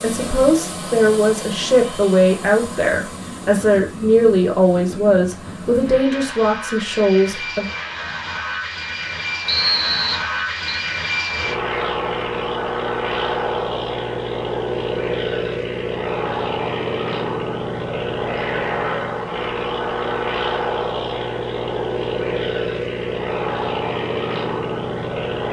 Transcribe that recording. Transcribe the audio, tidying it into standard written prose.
I suppose there was a ship away out there, as there nearly always was, with the dangerous rocks and shoals of